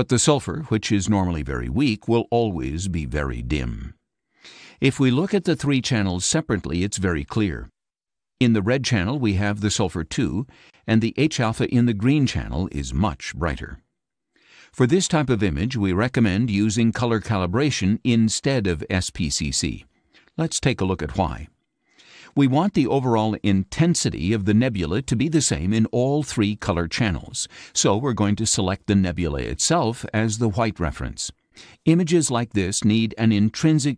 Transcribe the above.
but the sulfur, which is normally very weak, will always be very dim. If we look at the three channels separately, it's very clear. In the red channel we have the sulfur 2, and the H-alpha in the green channel is much brighter. For this type of image, we recommend using color calibration instead of SPCC. Let's take a look at why. We want the overall intensity of the nebula to be the same in all three color channels, so we're going to select the nebula itself as the white reference. Images like this need an intrinsic